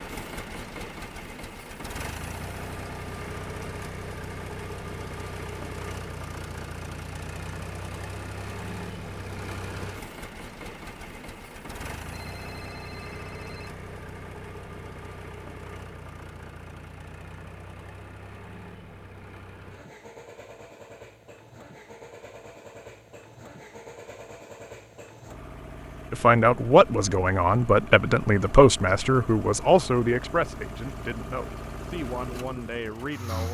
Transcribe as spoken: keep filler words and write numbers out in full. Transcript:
To find out what was going on, but evidently the postmaster, who was also the express agent, didn't know. See one one day reading all